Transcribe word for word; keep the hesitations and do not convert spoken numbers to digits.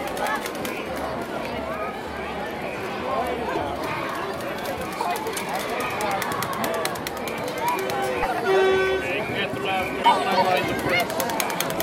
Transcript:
(no speech)